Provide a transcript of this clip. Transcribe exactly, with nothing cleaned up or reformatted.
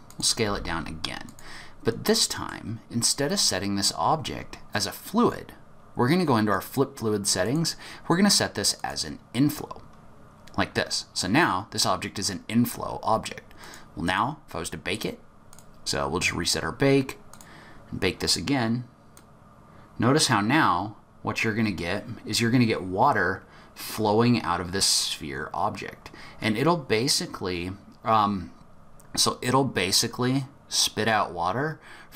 We'll scale it down again. But this time, instead of setting this object as a fluid, we're going to go into our flip fluid settings. We're going to set this as an inflow, like this. So now this object is an inflow object. Well, now if I was to bake it, so we'll just reset our bake and bake this again. Notice how now what you're going to get is you're going to get water flowing out of this sphere object, and it'll basically um, so it'll basically spit out water